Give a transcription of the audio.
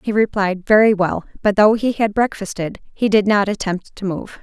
He replied, "Very well," but though he had breakfasted, he did not attempt to move.